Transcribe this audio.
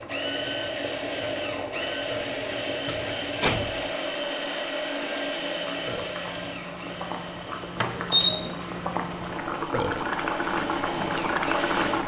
(no speech)